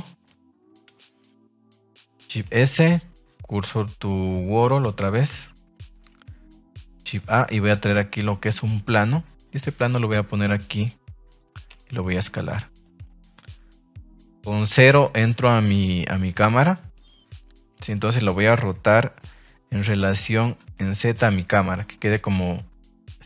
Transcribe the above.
Shift S, cursor to world otra vez. Shift A y voy a traer aquí lo que es un plano. Y este plano lo voy a poner aquí y lo voy a escalar. Con 0 entro a mi cámara. Sí, entonces lo voy a rotar en relación en Z a mi cámara, que quede como